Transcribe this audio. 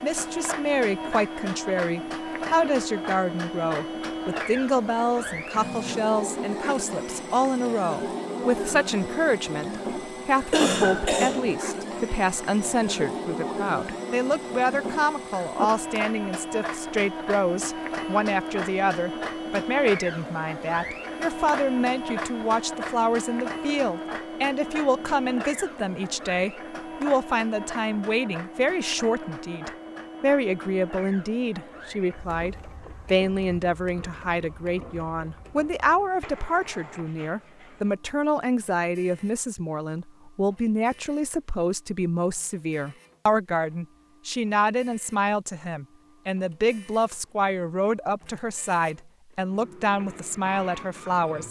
Mistress Mary, quite contrary, how does your garden grow? With dingle bells and cockle shells and cowslips all in a row. With such encouragement, Catherine hoped at least to pass uncensured through the crowd. They looked rather comical, all standing in stiff, straight rows, one after the other, but Mary didn't mind that. Your father meant you to watch the flowers in the field, and if you will come and visit them each day, you will find the time waiting very short indeed. Very agreeable indeed, she replied, vainly endeavoring to hide a great yawn. When the hour of departure drew near, the maternal anxiety of Mrs. Morland will be naturally supposed to be most severe. Our garden. She nodded and smiled to him, and the big bluff squire rode up to her side and looked down with a smile at her flowers,